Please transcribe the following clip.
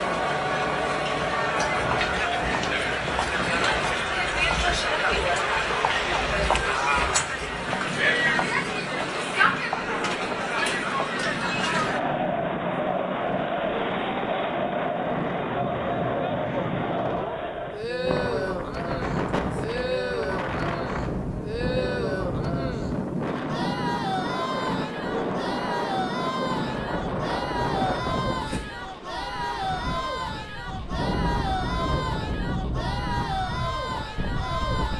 (no speech)